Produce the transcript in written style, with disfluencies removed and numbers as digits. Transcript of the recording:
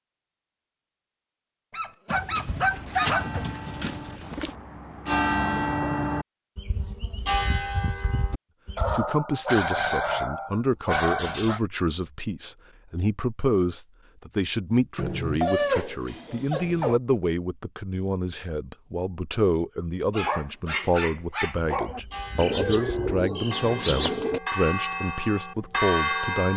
To compass their destruction under cover of overtures of peace, and he proposed that they should meet treachery with treachery. The Indian led the way with the canoe on his head, while Buteau and the other Frenchmen followed with the baggage, while others dragged themselves out, drenched and pierced with cold, to die